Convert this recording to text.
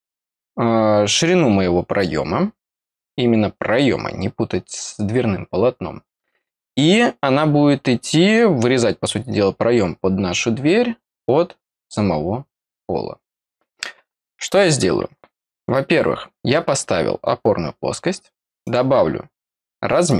ширину моего проема. Именно проема, не путать с дверным полотном. И она будет идти, вырезать, по сути дела, проем под нашу дверь от самого пола. Что я сделаю? Во-первых, я поставил опорную плоскость, добавлю размер.